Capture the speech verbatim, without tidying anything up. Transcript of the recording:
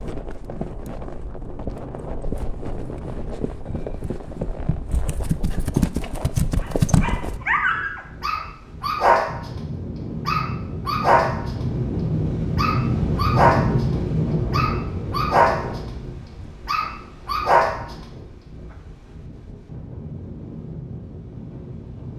(no speech)